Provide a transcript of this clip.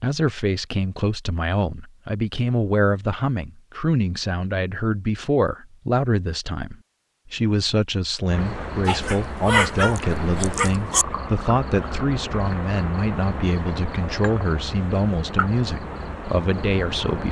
As her face came close to my own, I became aware of the humming, crooning sound I had heard before, louder this time. She was such a slim, graceful, almost delicate little thing. The thought that 3 strong men might not be able to control her seemed almost amusing. Of a day or so